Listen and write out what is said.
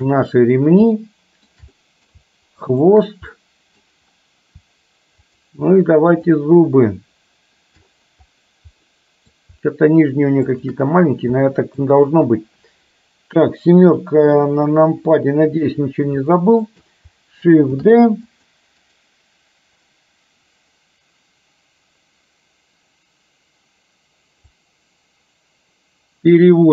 наши ремни, хвост. Ну и давайте зубы. Это нижние у нее какие-то маленькие, наверное, так не должно быть. Так, семерка на нампаде, надеюсь, ничего не забыл. Shift-D. Перевод.